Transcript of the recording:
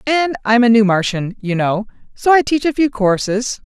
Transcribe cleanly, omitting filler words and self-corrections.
And I'm a new Martian, you know, so I teach a few courses.